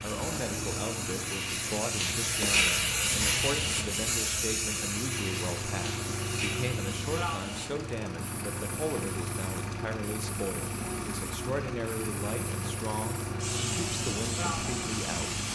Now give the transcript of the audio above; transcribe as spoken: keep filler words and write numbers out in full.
Our own medical outfit was bought in Christiana, and according to the vendor's statement unusually well packed, became in a short time so damaged that the whole of it is now entirely spoiled. It's extraordinarily light and strong, and keeps the wind completely out.